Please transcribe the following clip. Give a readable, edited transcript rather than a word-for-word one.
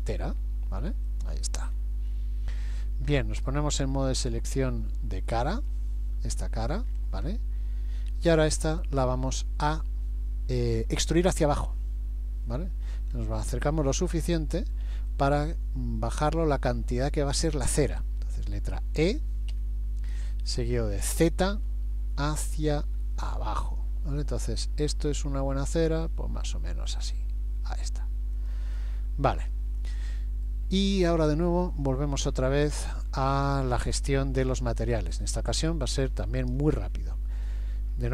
entera, ¿vale? Ahí está. Bien, nos ponemos en modo de selección de cara, esta cara, ¿vale? Y ahora esta la vamos a extruir hacia abajo, ¿vale? Nos acercamos lo suficiente para bajarlo la cantidad que va a ser la cera. Entonces letra E seguido de Z hacia abajo, ¿vale? Entonces esto es una buena cera, pues más o menos así. Ahí está. Vale. Y ahora de nuevo volvemos otra vez a la gestión de los materiales. En esta ocasión va a ser también muy rápido.